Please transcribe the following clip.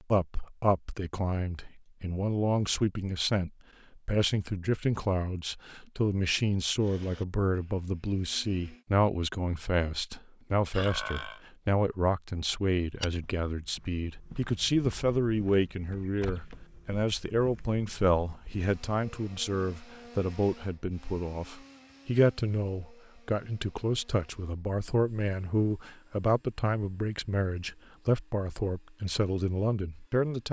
Up they climbed, in one long sweeping ascent, passing through drifting clouds, till the machine soared like a bird above the blue sea. Now it was going fast, now faster. Now it rocked and swayed as it gathered speed. He could see the feathery wake in her rear, and as the aeroplane fell, he had time to observe that a boat had been put off. He got into close touch with a Barthorpe man who, about the time of Brake's marriage, left Barthorpe and settled in London.